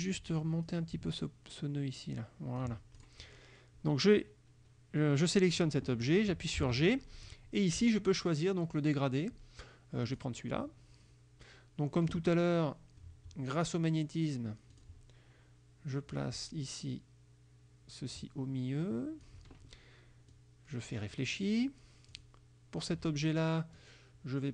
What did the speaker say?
juste remonter un petit peu ce nœud ici, là. Voilà. Donc je sélectionne cet objet, j'appuie sur G, et ici je peux choisir donc le dégradé. Je vais prendre celui-là. Donc comme tout à l'heure, grâce au magnétisme, je place ici ceci au milieu. Je fais réfléchir. Pour cet objet-là, je vais